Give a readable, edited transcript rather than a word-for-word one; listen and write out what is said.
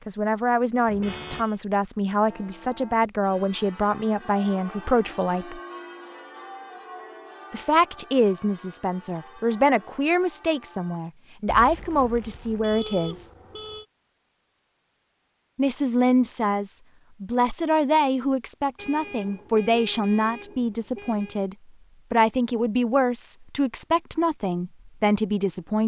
because whenever I was naughty, Mrs. Thomas would ask me how I could be such a bad girl when she had brought me up by hand, reproachful-like. The fact is, Mrs. Spencer, there's been a queer mistake somewhere, and I've come over to see where it is. Mrs. Lynde says, "Blessed are they who expect nothing, for they shall not be disappointed." But I think it would be worse to expect nothing than to be disappointed.